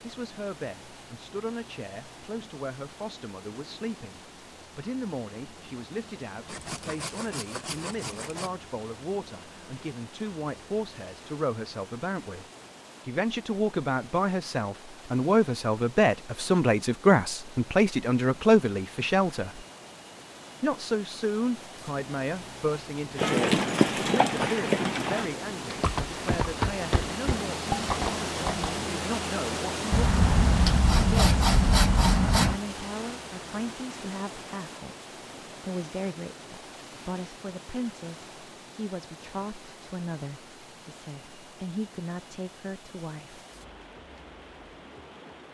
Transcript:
This was her bed, and stood on a chair close to where her foster mother was sleeping. But in the morning she was lifted out and placed on a leaf in the middle of a large bowl of water and given 2 white horsehairs to row herself about with. She ventured to walk about by herself and wove herself a bed of some blades of grass and placed it under a clover leaf for shelter. "Not so soon," cried Maia, bursting into tears. Mr. Beard was very angry and declared that Maia had no more reason and did not know what she was. Yes, Time and Power are fine things to have after. He was very grateful. But as for the princess, he was betrothed to another, he said, and he could not take her to wife.